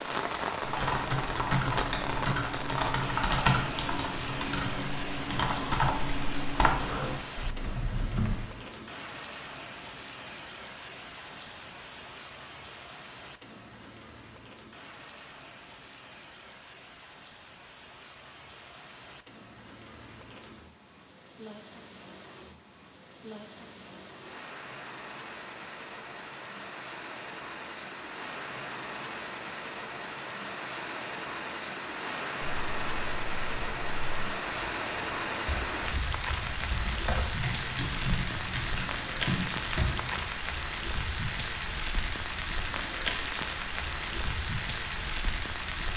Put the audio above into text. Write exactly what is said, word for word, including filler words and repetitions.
love, love.